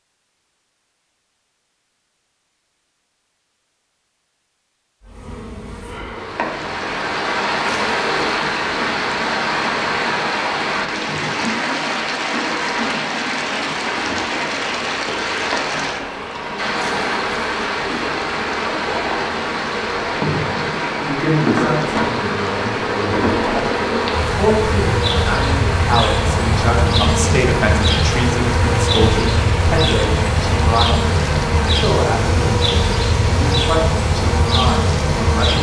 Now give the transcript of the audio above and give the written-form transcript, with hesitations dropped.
State offences of treason, extortion, peddling, bribery,